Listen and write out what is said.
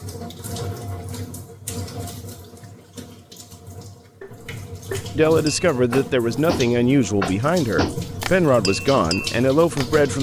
Della discovered that there was nothing unusual behind her. Penrod was gone, and a loaf of bread from